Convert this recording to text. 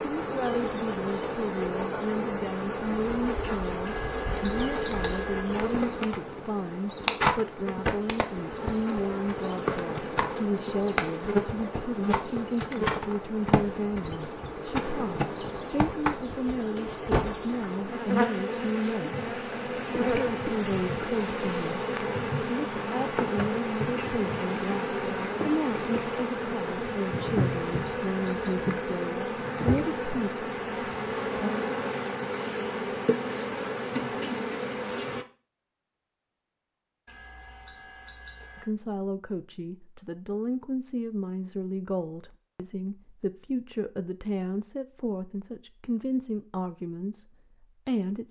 Reconcile Okochi to the delinquency of miserly gold, the future of the town set forth in such convincing arguments, and its